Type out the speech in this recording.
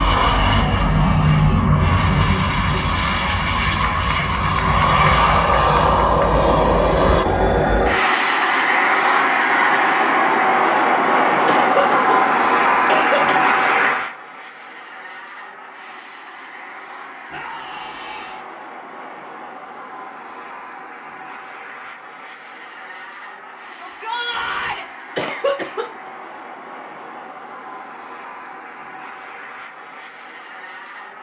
(no speech)